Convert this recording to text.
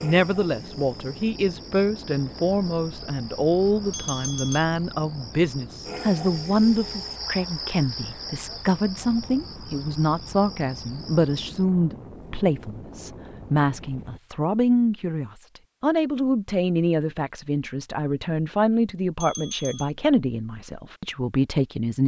Nevertheless, Walter, he is first and foremost and all the time the man of business. Has the wonderful Craig Kennedy discovered something? It was not sarcasm, but assumed playfulness, masking a throbbing curiosity. Unable to obtain any other facts of interest, I returned finally to the apartment shared by Kennedy and myself, which will be taken as an